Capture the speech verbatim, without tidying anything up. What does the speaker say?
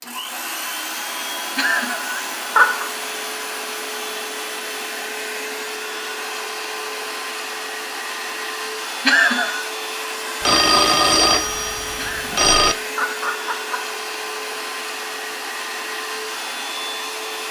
(no speech)